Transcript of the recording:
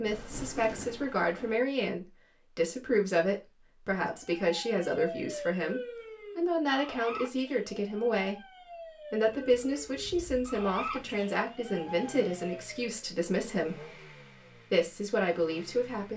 Smith suspects his regard for Marianne, disapproves of it, perhaps because she has other views for him, and on that account is eager to get him away, and that the business which she sends him off to transact is invented as an excuse to dismiss him. This is what I believe to have happened.